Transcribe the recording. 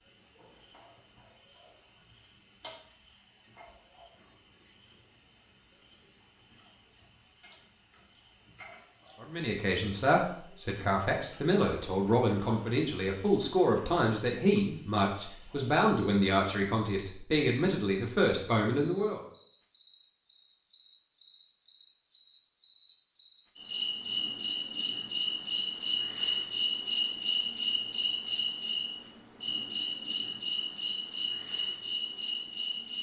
On many occasions, sir, said Carfax, the miller told Robin confidentially a full score of times that he, Mudge, was bound to win the archery contest, being admittedly the first bowman in the world.